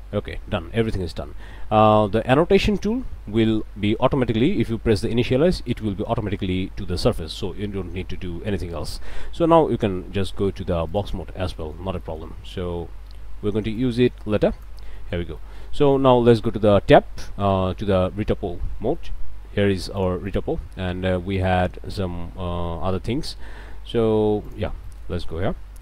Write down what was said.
Okay, done. Everything is done. The annotation tool will be automatically, if you press the initialize, it will be automatically to the surface, so you don't need to do anything else. So now you can just go to the box mode as well, not a problem. So we're going to use it later. Here we go. So now let's go to the tab, to the retuple mode. Here is our retuple, and we had some other things. So yeah, let's go here.